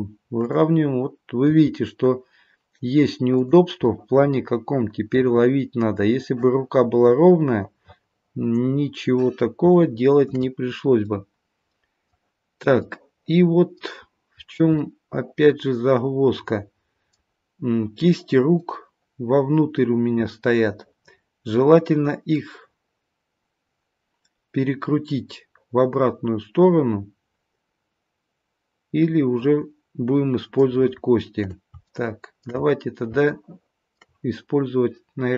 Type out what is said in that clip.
выравниваем. Вот вы видите, что есть неудобство в плане каком. Теперь ловить надо. Если бы рука была ровная, ничего такого делать не пришлось бы. Так, и вот в чем опять же загвоздка. Кисти рук вовнутрь у меня стоят. Желательно их перекрутить в обратную сторону. Или уже будем использовать кости. Так, давайте тогда использовать, наверное,